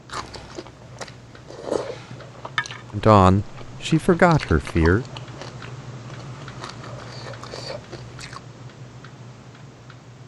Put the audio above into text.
Dawn, she forgot her fear.